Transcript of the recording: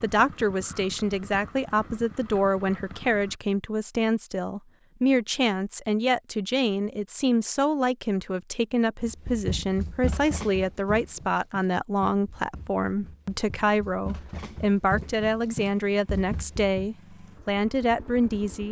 The doctor was stationed exactly opposite the door when her carriage came to a standstill. Mere chance, and yet to Jane it seemed so like him to have taken up his position precisely at the right spot on that long platform. To Cairo, embarked at Alexandria the next day, landed at Brindisi,